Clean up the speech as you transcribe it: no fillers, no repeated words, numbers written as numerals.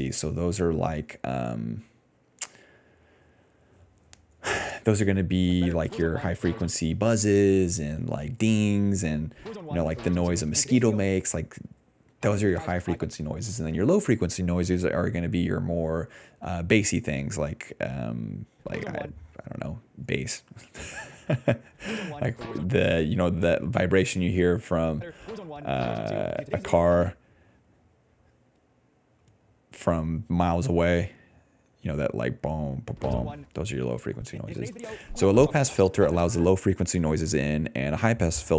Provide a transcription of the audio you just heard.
So those are like, those are going to be like your high frequency buzzes and like dings and, you know, like the noise a mosquito makes, like those are your high frequency noises. And then your low frequency noises are going to be your more bassy things like I don't know, bass. Like the, you know, the vibration you hear from a car from miles away, you know, that like boom, boom, boom, those are your low frequency noises. So a low pass filter allows the low frequency noises in, and a high pass filter